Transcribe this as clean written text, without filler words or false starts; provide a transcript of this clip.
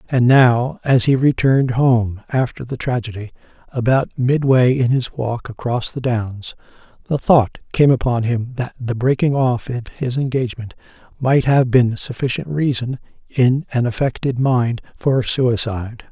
And now, as he returned home after the tragedy, about midway in his walk across the downs, the thought came upon him that the breaking off of his engagement might have been sufficient reason in an affected mind for suicide.